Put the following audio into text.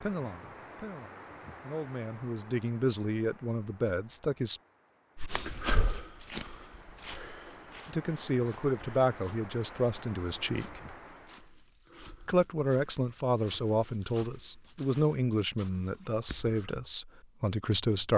Come along, come along." An old man who was digging busily at one of the beds stuck his to conceal a quid of tobacco he had just thrust into his cheek. Collect what our excellent father so often told us. It was no Englishman that thus saved us. Monte Cristo started.